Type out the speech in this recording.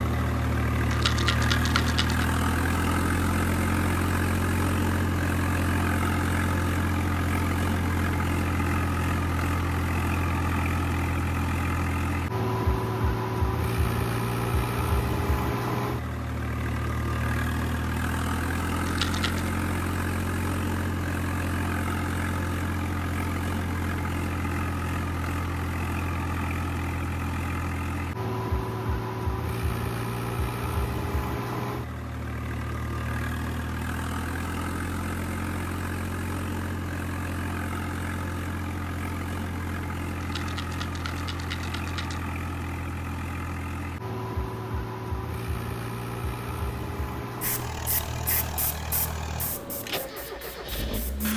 (no speech)